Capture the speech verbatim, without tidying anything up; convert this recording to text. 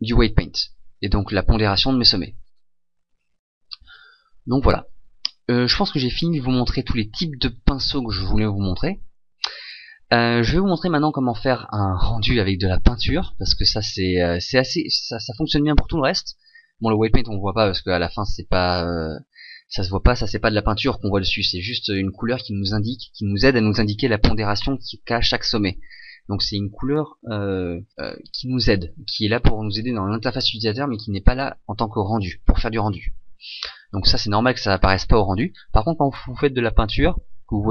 du weight paint, et donc la pondération de mes sommets. Donc voilà, euh, je pense que j'ai fini de vous montrer tous les types de pinceaux que je voulais vous montrer. Euh, je vais vous montrer maintenant comment faire un rendu avec de la peinture, parce que ça c'est euh, c'est assez, ça, ça fonctionne bien pour tout le reste. Bon, le weight paint on ne voit pas parce qu'à la fin c'est pas, euh, ça se voit pas, ça c'est pas de la peinture qu'on voit dessus, c'est juste une couleur qui nous indique, qui nous aide à nous indiquer la pondération qu'a chaque sommet. Donc c'est une couleur euh, euh, qui nous aide, qui est là pour nous aider dans l'interface utilisateur, mais qui n'est pas là en tant que rendu, pour faire du rendu. Donc ça c'est normal que ça apparaisse pas au rendu. Par contre quand vous faites de la peinture,